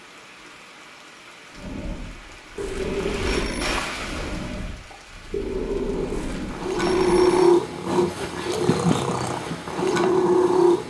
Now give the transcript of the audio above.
(no speech)